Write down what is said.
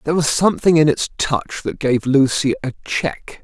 There was something in its touch that gave Lucy a check.